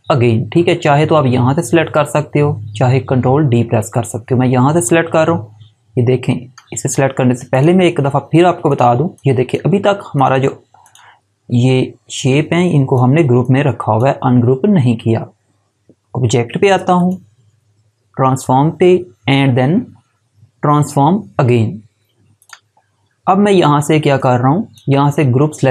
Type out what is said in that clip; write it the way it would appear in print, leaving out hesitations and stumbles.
Again, ठीक है। चाहे तो आप यहाँ से सिलेक्ट कर सकते हो, चाहे कंट्रोल डी प्रेस कर सकते हो। मैं यहाँ से सिलेक्ट कर रहा हूँ, ये देखें। इसे सिलेक्ट करने से पहले मैं एक दफ़ा फिर आपको बता दूँ, ये देखिए अभी तक हमारा जो ये शेप हैं इनको हमने ग्रुप में रखा हुआ है, अनग्रुप नहीं किया। ऑब्जेक्ट पे आता हूँ, ट्रांसफॉर्म पे, एंड देन ट्रांसफॉर्म अगेन। अब मैं यहाँ से क्या कर रहा हूँ, यहाँ से ग्रुप